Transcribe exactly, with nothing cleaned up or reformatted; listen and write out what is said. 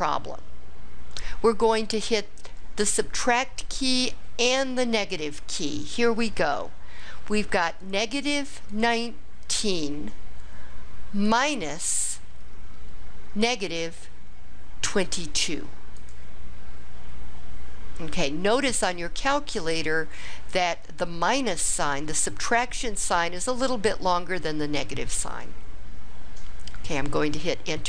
problem. We're going to hit the subtract key and the negative key. Here we go. We've got negative nineteen minus negative twenty-two. Okay, notice on your calculator that the minus sign, the subtraction sign, is a little bit longer than the negative sign. Okay, I'm going to hit enter.